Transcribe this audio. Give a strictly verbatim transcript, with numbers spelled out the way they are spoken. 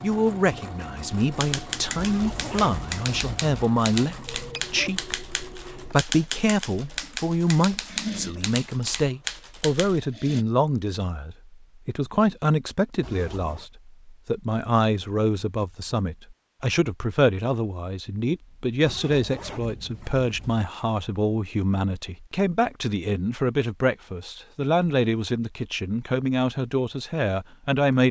You will recognize me by a tiny fly I shall have on my left cheek. But be careful, for you might easily make a mistake." Although it had been long desired, it was quite unexpectedly at last that my eyes rose above the summit. I should have preferred it otherwise, indeed, but yesterday's exploits had purged my heart of all humanity. I came back to the inn for a bit of breakfast. The landlady was in the kitchen combing out her daughter's hair, and I made